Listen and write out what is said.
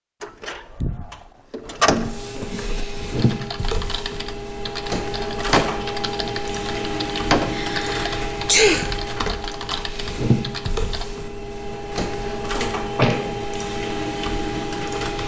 (no speech)